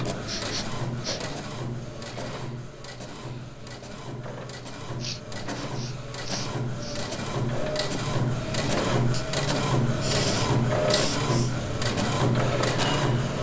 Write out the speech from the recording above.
(no speech)